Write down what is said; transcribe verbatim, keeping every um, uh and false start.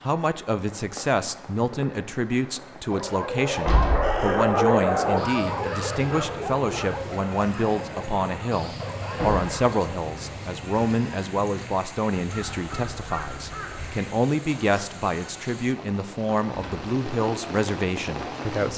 How much of its success Milton attributes to its location, for one joins indeed a distinguished fellowship when one builds upon a hill, or on several hills, as Roman as well as Bostonian history testifies, can only be guessed by its tribute in the form of the Blue Hills Reservation. Without